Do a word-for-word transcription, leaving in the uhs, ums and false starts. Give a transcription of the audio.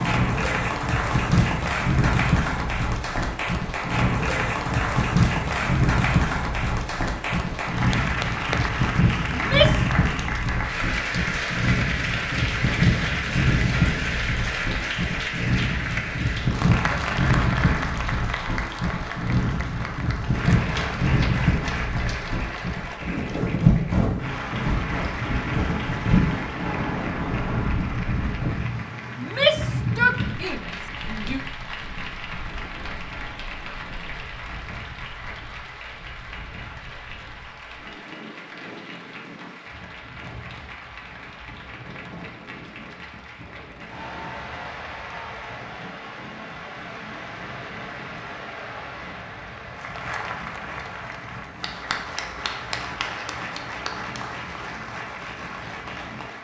(no speech)